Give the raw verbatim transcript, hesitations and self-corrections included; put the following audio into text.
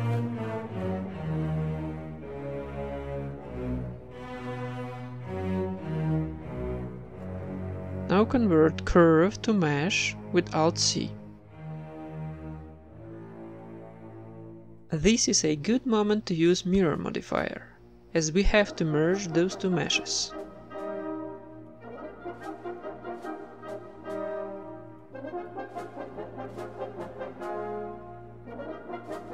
Now convert curve to mesh with Alt C. This is a good moment to use mirror modifier, as we have to merge those two meshes.